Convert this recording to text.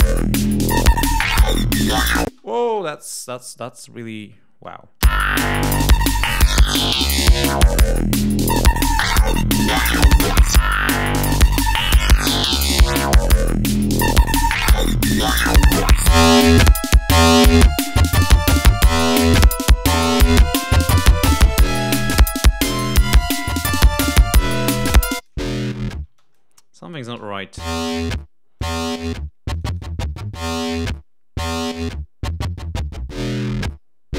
Whoa, that's really wow. Something's not right.